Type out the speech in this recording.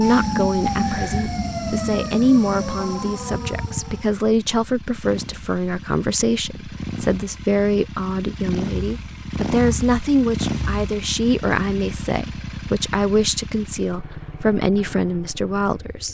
I'm not going at present to say any more upon these subjects, because Lady Chelford prefers deferring our conversation," said this very odd young lady. "But there is nothing which either she or I may say, which I wish to conceal from any friend of Mr. Wilder's.